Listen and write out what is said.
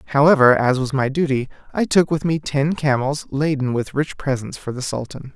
However, as was my duty, I took with me 10 camels laden with rich presents for the Sultan.